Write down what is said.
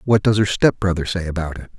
What does her stepbrother say about it?